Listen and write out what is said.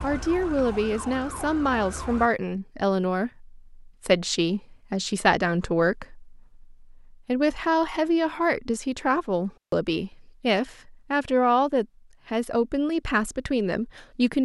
"Our dear Willoughby is now some miles from Barton, Elinor," said she, as she sat down to work. "And with how heavy a heart does he travel, Willoughby, if, after all that has openly passed between them, you can